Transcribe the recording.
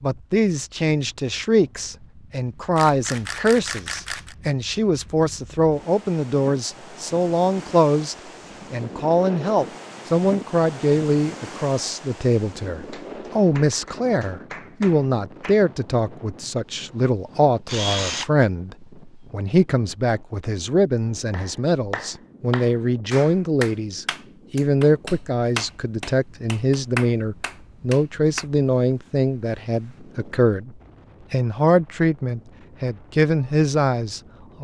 but these changed to shrieks and cries and curses, and she was forced to throw open the doors so long closed and call in help. Someone cried gaily across the table to her, "Oh, Miss Claire, you will not dare to talk with such little awe to our friend. When he comes back with his ribbons and his medals." When they rejoined the ladies, even their quick eyes could detect in his demeanor no trace of the annoying thing that had occurred, and hard treatment had given his eyes